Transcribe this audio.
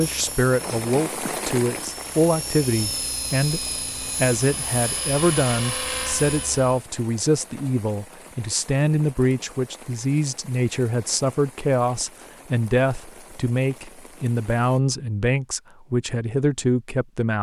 spirit awoke to its full activity, and, as it had ever done, set itself to resist the evil, and to stand in the breach which diseased nature had suffered chaos and death to make in the bounds and banks which had hitherto kept them out.